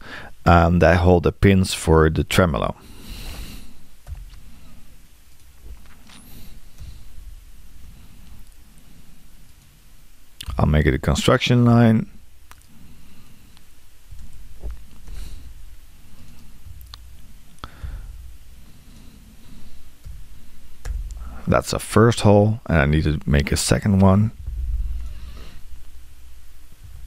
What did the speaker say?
and I hold the pins for the tremolo. I'll make it a construction line. That's a first hole, and I need to make a second one.